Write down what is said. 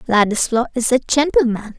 Ladislaw is a gentleman.